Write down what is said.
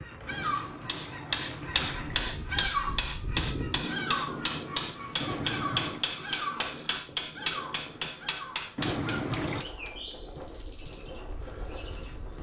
(no speech)